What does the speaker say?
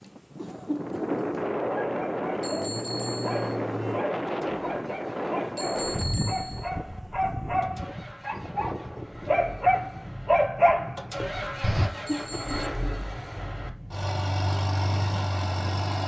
(no speech)